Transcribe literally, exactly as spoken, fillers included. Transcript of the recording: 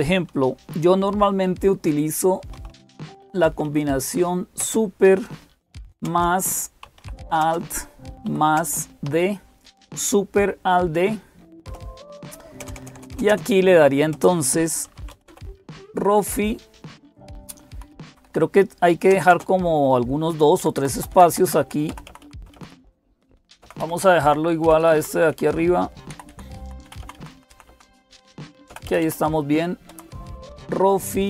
Por ejemplo, yo normalmente utilizo la combinación super más alt más d, super alt d, y aquí le daría entonces Rofi. Creo que hay que dejar como algunos dos o tres espacios aquí. Vamos a dejarlo igual a este de aquí arriba, que ahí estamos bien. Rofi